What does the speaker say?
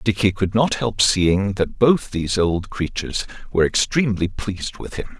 Dickie could not help seeing that both these old creatures were extremely pleased with him.